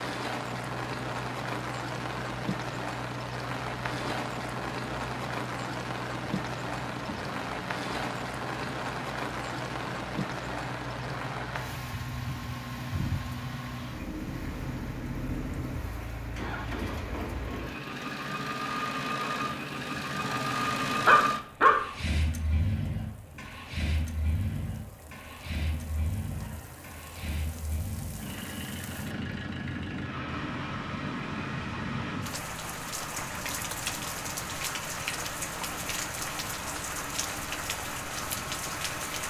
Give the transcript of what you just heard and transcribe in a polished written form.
(no speech)